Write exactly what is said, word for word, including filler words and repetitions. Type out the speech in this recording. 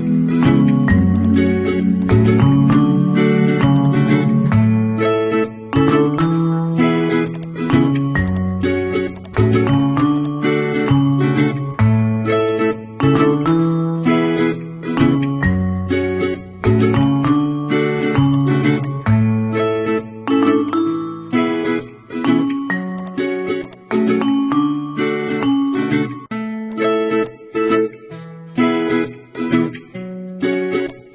(no speech)